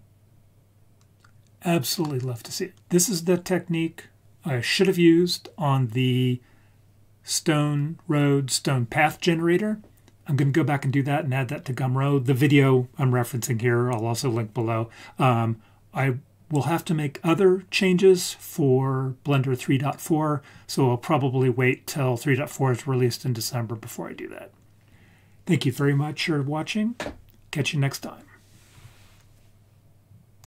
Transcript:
Absolutely love to see it. This is the technique I should have used on the Stone Road Stone Path generator. I'm going to go back and do that and add that to Gumroad. The video I'm referencing here, I'll also link below. I will have to make other changes for Blender 3.4, so I'll probably wait till 3.4 is released in December before I do that. Thank you very much for watching. Catch you next time.